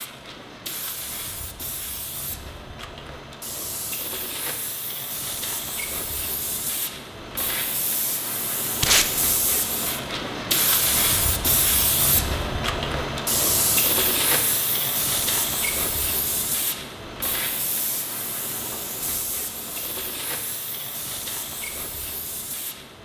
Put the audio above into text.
(no speech)